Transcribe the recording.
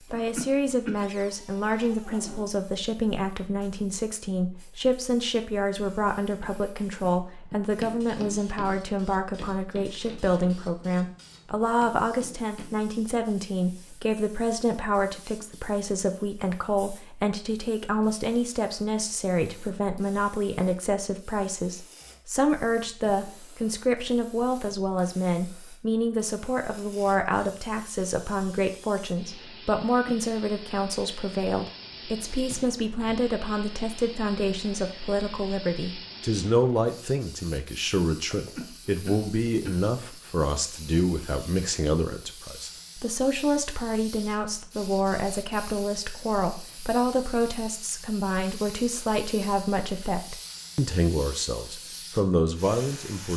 By a series of measures enlarging the principles of the Shipping Act of 1916, ships and shipyards were brought under public control, and the government was empowered to embark upon a great shipbuilding program. A law of August 10, 1917, gave the President power to fix the prices of wheat and coal, and to take almost any steps necessary to prevent monopoly and excessive prices. Some urged the conscription of wealth as well as men, meaning the support of the war out of taxes upon great fortunes, but more conservative counsels prevailed. Its peace must be planted upon the tested foundations of political liberty. 'Tis no light thing to make a sure trip. It will be enough for us to do without mixing other enterprises. The Socialist Party denounced the war as a capitalist quarrel, but all the protests combined were too slight to have much effect. Entangle ourselves from those violent